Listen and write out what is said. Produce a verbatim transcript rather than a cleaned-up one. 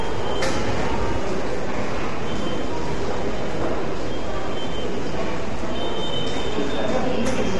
(no speech)